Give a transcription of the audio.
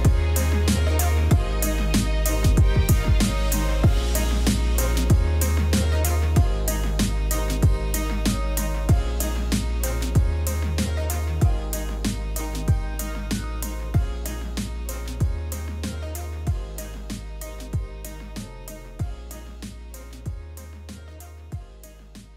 (no speech)